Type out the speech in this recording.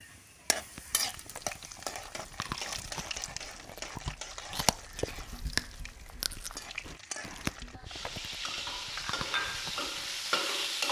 (no speech)